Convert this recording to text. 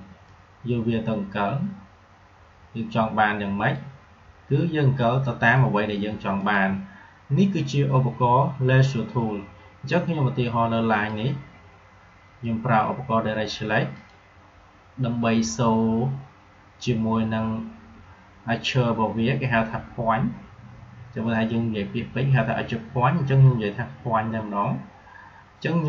dương về tầng cỡ dương chọn bànอย่างmấy cứ dương cỡ tao tám mà vậy để dương chọn bàn ní cứ chia opco laser tool chắc như một tia horner line ní nhưng vào opco để select đâm bay sâu chỉ môi năng archer bảo vệ cái hào thạch khoán cho mình dương về việc với hào thạch archer khoán chân như vậy thạch khoán đem đó chân